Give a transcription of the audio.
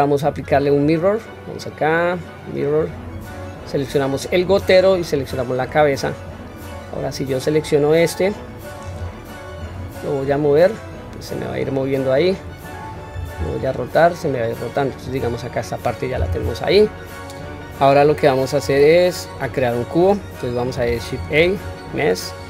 Vamos a aplicarle un mirror, vamos acá, mirror, seleccionamos el gotero y seleccionamos la cabeza. Ahora si yo selecciono este, lo voy a mover, pues se me va a ir moviendo ahí, lo voy a rotar, se me va a ir rotando. Entonces digamos acá esta parte ya la tenemos ahí. Ahora lo que vamos a hacer es a crear un cubo, entonces vamos a ir Shift A, Mesh,